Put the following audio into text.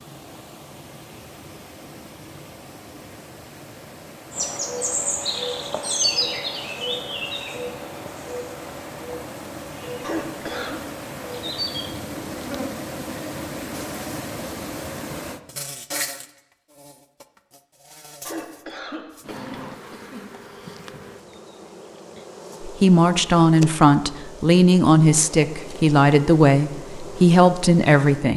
He marched on in front, leaning on his stick. He lighted the way. He helped in everything.